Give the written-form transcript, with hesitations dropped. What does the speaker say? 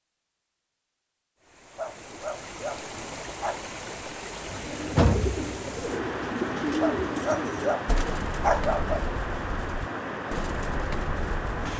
(no speech)